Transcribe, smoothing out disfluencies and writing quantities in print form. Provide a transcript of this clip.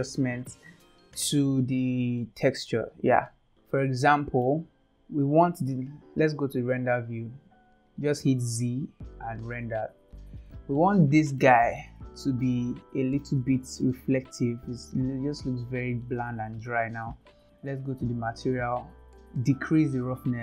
adjustments to the texture. Yeah, for example, we want let's go to render view, just hit Z and render. We want this guy to be a little bit reflective. It just looks very bland and dry now. Let's go to the material, decrease the roughness